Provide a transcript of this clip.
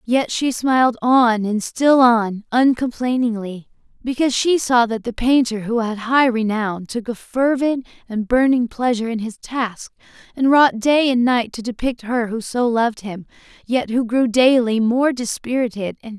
Yet she smiled on and still on, uncomplainingly, because she saw that the painter who had high renown took a fervent and burning pleasure in his task, and wrought day and night to depict her who so loved him, yet who grew daily more dispirited and